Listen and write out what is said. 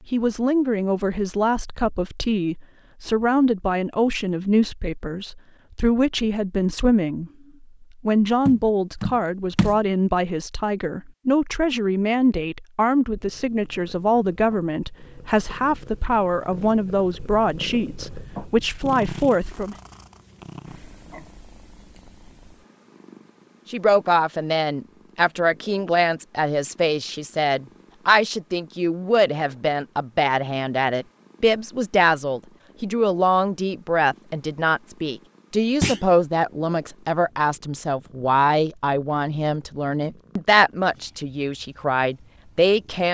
He was lingering over his last cup of tea, surrounded by an ocean of newspapers, through which he had been swimming, when John Bold's card was brought in by his tiger. "No Treasury mandate, armed with the signatures of all the government, has half the power of one of those broad sheets, which fly forth from—" She broke off, and then, after a keen glance at his face, she said, "I should think you would have been a bad hand at it." Bibbs was dazzled. He drew a long, deep breath and did not speak. "Do you suppose that lummox ever asked himself why I want him to learn it?" "That much to you," she cried. "They can't